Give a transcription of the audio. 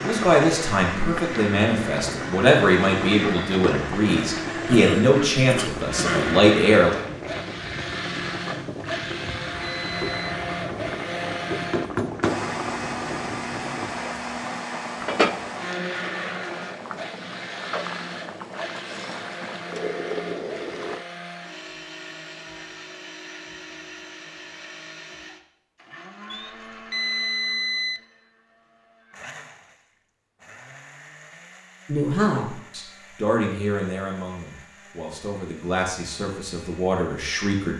It was by this time perfectly manifest that whatever he might be able to do in a breeze, he had no chance with us in a light air like that. New hounds, darting here and there among them, whilst over the glassy surface of the water a shriek or